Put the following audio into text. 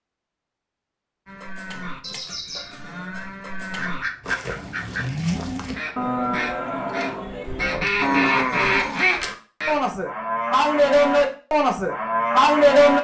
Bonus.